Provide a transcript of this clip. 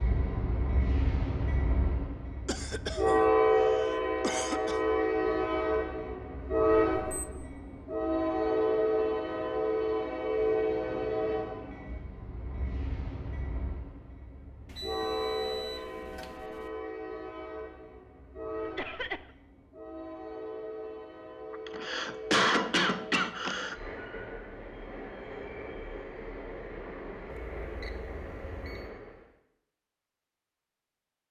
(no speech)